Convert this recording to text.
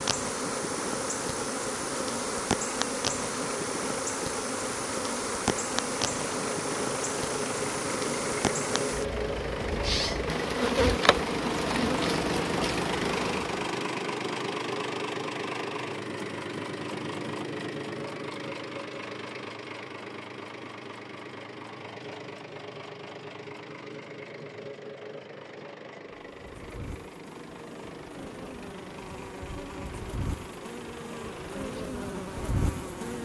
(no speech)